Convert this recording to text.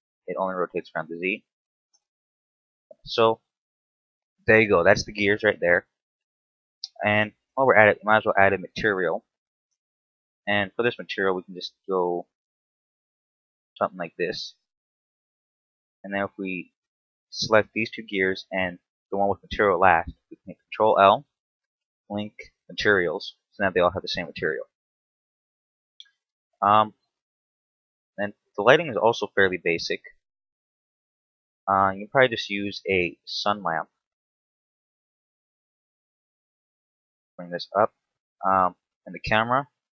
it only rotates around the Z. So there you go. That's the gears right there. And while we're at it, we might as well add a material. And for this material, we can just go something like this. And then if we select these two gears and the one with material last, we can hit Control L, link materials, so now they all have the same material. And the lighting is also fairly basic. You can probably just use a sun lamp. Bring this up. And the camera,